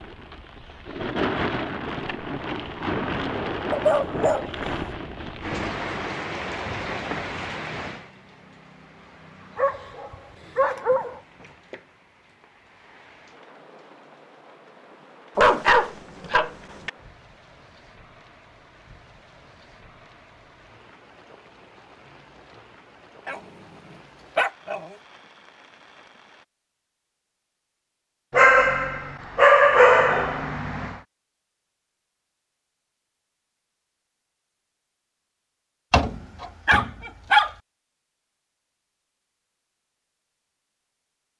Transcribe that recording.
(no speech)